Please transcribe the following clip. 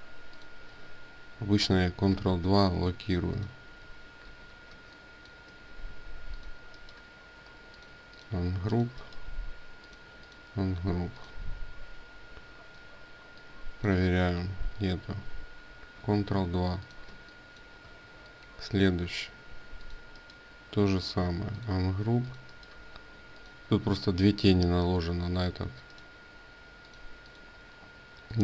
Обычно я Ctrl-2 локирую. Ungroup. Проверяем. Нету. Ctrl-2. Следующий. То же самое. Ungroup. Тут просто две тени наложено на этот.